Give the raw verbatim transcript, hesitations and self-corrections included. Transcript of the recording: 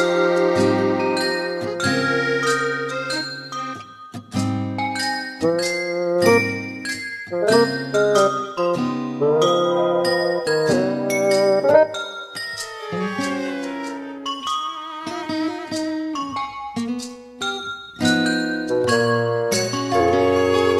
(no speech)